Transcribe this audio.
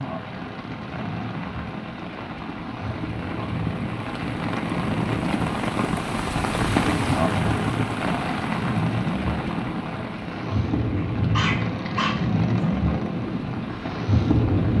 (no speech)